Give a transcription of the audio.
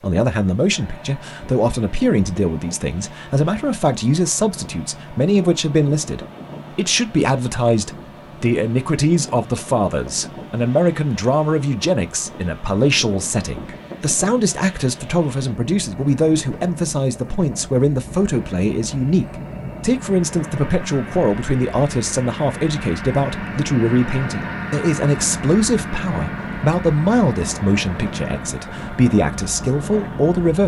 On the other hand, the motion picture, though often appearing to deal with these things, as a matter of fact uses substitutes, many of which have been listed. It should be advertised, The Iniquities of the Fathers, an American drama of eugenics in a palatial setting. The soundest actors, photographers and producers will be those who emphasize the points wherein the photoplay is unique. Take for instance the perpetual quarrel between the artists and the half-educated about literary painting. There is an explosive power about the mildest motion picture exit, be the actor skillful or the reverse.